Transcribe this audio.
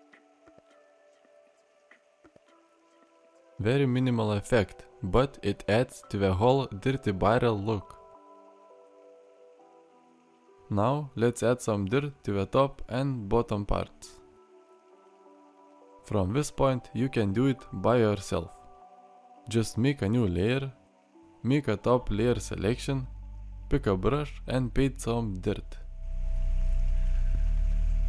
Very minimal effect, but it adds to the whole dirty barrel look. Now let's add some dirt to the top and bottom parts. From this point you can do it by yourself. Just make a new layer, make a top layer selection, pick a brush and paint some dirt.